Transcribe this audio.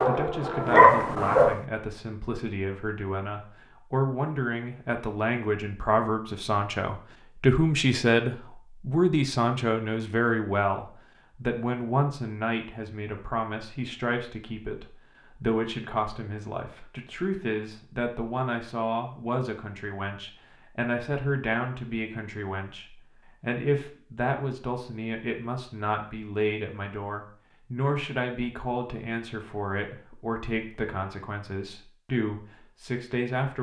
The Duchess could not help laughing at the simplicity of her duenna, or wondering at the language and proverbs of Sancho, to whom she said, "Worthy Sancho knows very well that when once a knight has made a promise, he strives to keep it, though it should cost him his life. The truth is that the one I saw was a country wench, and I set her down to be a country wench. And if that was Dulcinea, it must not be laid at my door, nor should I be called to answer for it or take the consequences. Due 6 days after